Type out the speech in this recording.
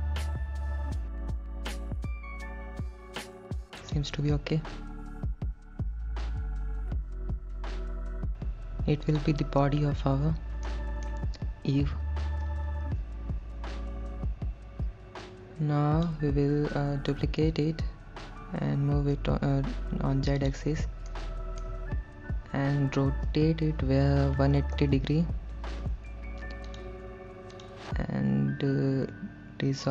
Seems to be okay. It will be the body of our Eve. Now we will duplicate it and move it on Z axis and rotate it where 180 degree and